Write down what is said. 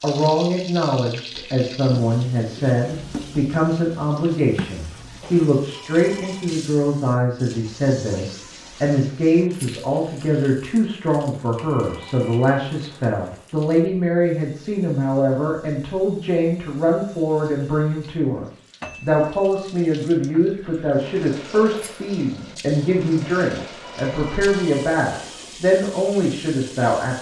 A wrong acknowledged, as someone has said, becomes an obligation. He looked straight into the girl's eyes as he said this, and his gaze was altogether too strong for her, so the lashes fell. The Lady Mary had seen him, however, and told Jane to run forward and bring him to her. Thou callest me a good youth, but thou shouldest first feed and give me drink, and prepare me a bath. Then only shouldest thou act